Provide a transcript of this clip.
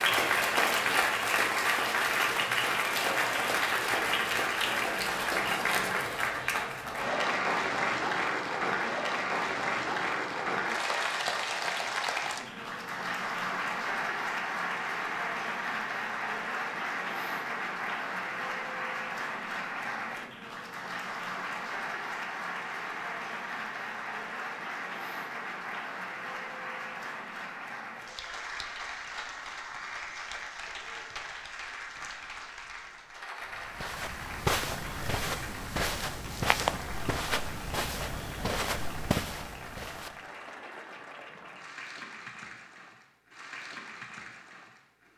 (no speech)